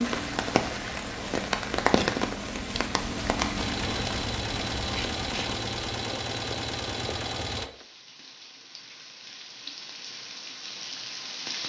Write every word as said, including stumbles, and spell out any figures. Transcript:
(no speech)